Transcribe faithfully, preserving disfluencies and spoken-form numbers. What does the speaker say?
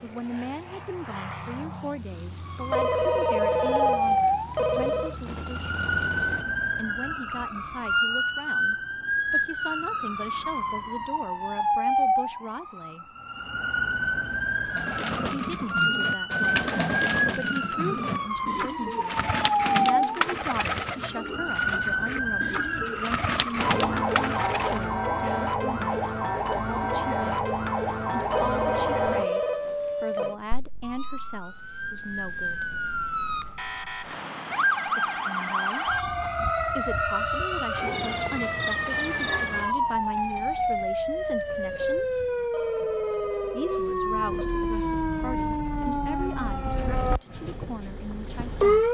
But when the man had been gone three or four days, the lad couldn't bear it any longer, but went into the fish trap. And when he got inside, he looked round, but he saw nothing but a shelf over the door where a bramble bush rod lay. He didn't do that way, but he threw him into the prison trap. And as for his daughter, he shut her up in her own room, whence she never stirred day or night. All that she wept, and all that she prayed, for the lad and herself was no good. Exclaimed I, is it possible that I should so unexpectedly be surrounded by my nearest relations and connections? These words roused the rest of the party, and every eye was directed to the corner in which I sat.